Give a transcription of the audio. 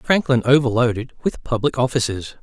Franklin overloaded with public offices.